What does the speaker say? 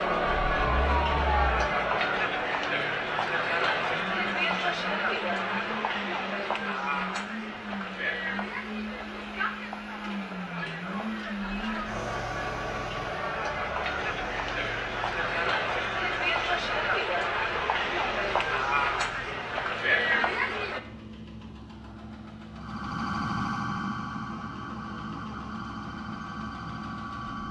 (no speech)